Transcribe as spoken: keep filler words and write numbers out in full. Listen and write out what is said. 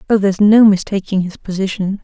but there's no mistaking his position.